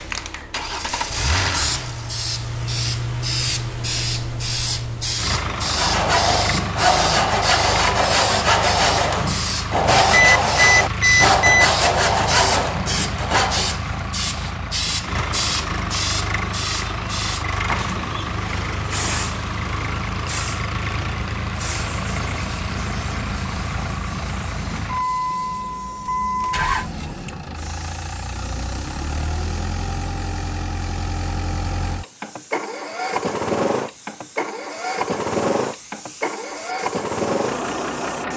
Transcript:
(no speech)